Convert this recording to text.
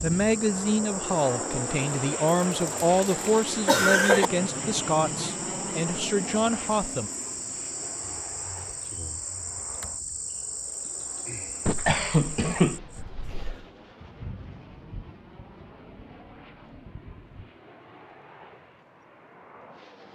The magazine of Hull contained the arms of all the forces levied against the Scots and Sir John Hotham.